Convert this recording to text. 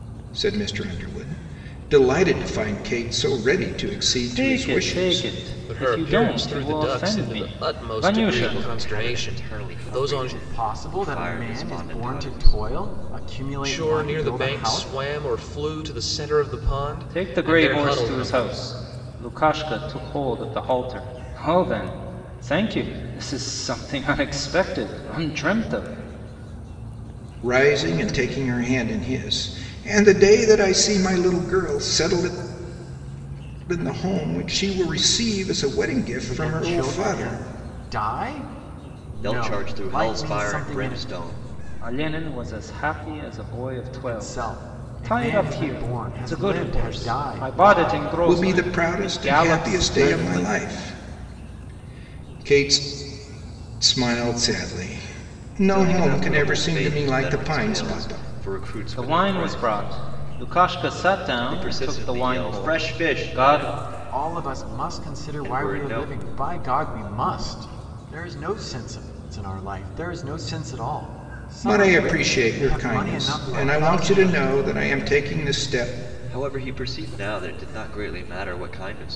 said Mr. Underwood, delighted to find Kate so ready to accede to his wishes. Take it. But her appearance threw the ducks into the utmost degree of consternation. Those on possible that a man is born to toil, accumulate shore near the bank swam or flew to the center of the pond. Take the gray horse to his house. Lukashka took hold of the halter. Oh then, thank you. This is something unexpected, undreamt of. Rising and taking her hand in his, and the day that I see my little girl settled in the home which she will receive as a wedding gift from her old father. Die? They'll charge through hell's fire and brimstone. Olenin was as happy as a boy of 12. Tie it up here. It's a good horse. I bought it in Grozny. Will be the proudest and happiest day of my life. Kate smiled sadly. No home can ever seem to me like the Pines, Papa. The wine was brought. Lukashka sat down and took the wine bowl. Fresh fish. God. All of us must consider why we are living. By God, we must. There is no sense of it in our life. There is no sense at all. But I appreciate your kindness, and I want you to know that I am taking this step. However, he perceived now that it did not greatly matter what kind of